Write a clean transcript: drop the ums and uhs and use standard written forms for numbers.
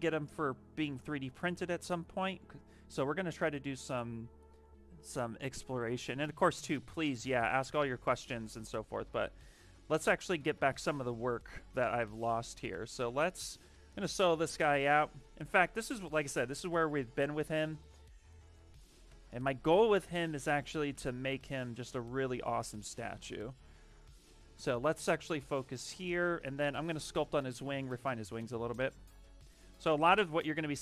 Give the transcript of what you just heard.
get them for being 3D printed at some point. So we're going to try to do some exploration. And of course, too, please, yeah, ask all your questions and so forth. But let's actually get back some of the work that I've lost here. So I'm going to solo this guy out. In fact, this is, like I said, this is where we've been with him. And my goal with him is actually to make him just a really awesome statue. So let's actually focus here. And then I'm going to sculpt on his wing, refine his wings a little bit. So a lot of what you're going to be